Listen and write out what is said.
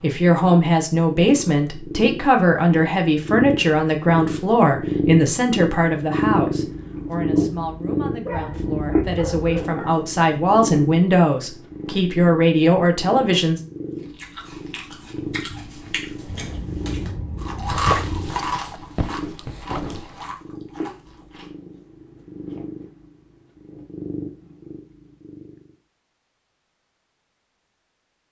If your home has no basement, take cover under heavy furniture on the ground floor in the center part of the house, or in a small room on the ground floor that is away from outside walls and windows. Keep your radio or television